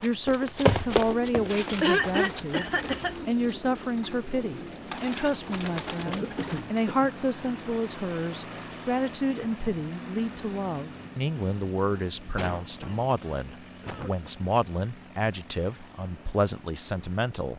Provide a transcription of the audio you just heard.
Your services have already awakened her gratitude and your sufferings her pity. And trust me, my friend, in a heart so sensible as hers, gratitude and pity lead to love. In England the word is pronounced maudlin, whence maudlin, adjective, unpleasantly sentimental.